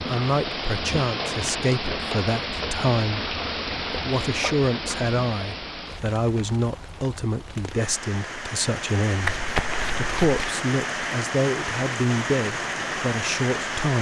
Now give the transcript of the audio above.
I might perchance escape it for that time, but what assurance had I that I was not ultimately destined to such an end? The corpse looked as though it had been dead but a short time.